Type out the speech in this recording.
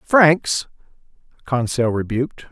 "Franks," Conseil rebuked.